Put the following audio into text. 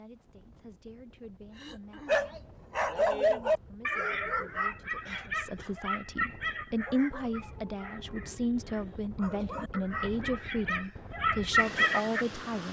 The United States has dared to advance a method more permissible with regard to the interests of society, an impious adage which seems to have been invented in an age of freedom to shelter all the tyrants